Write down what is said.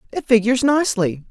It figures nicely.